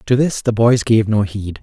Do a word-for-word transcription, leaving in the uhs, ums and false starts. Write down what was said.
To this the boys gave no heed.